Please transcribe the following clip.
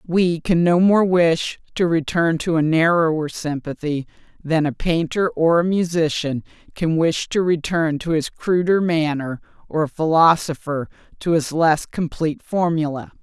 We can no more wish to return to a narrower sympathy than a painter or a musician can wish to return to his cruder manner, or a philosopher to his less complete formula.